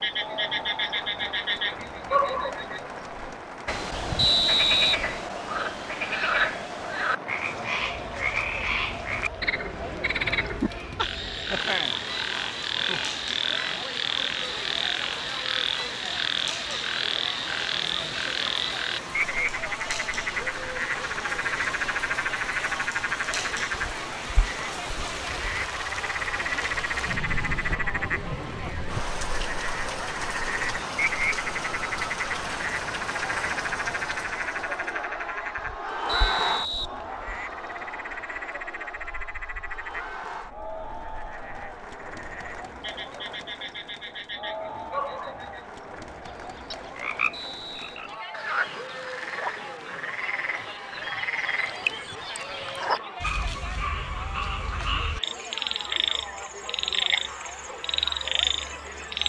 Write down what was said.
(no speech)